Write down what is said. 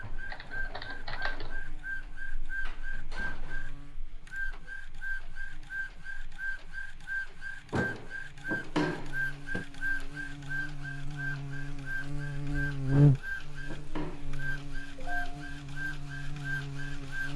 (no speech)